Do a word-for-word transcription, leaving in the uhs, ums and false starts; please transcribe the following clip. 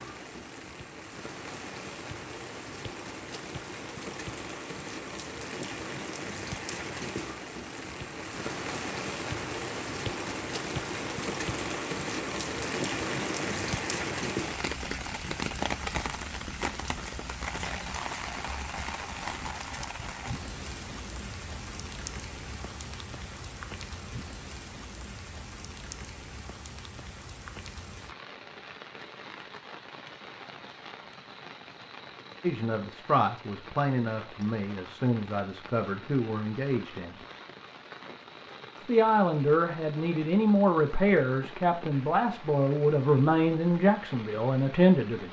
The occasion of the strike was plain enough to me as soon as I discovered who were engaged in it. If the Islander had needed any more repairs, Captain Blastblow would have remained in Jacksonville and attended to the